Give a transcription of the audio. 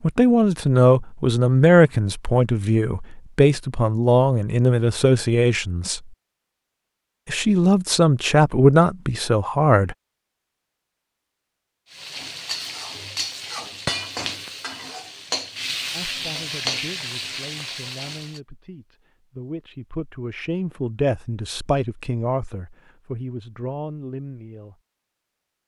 What they wanted to know was an American's point of view, based upon long and intimate associations. If she loved some chap, it would not be so hard. The which he put to a shameful death in despite of King Arthur, for he was drawn limb-meal.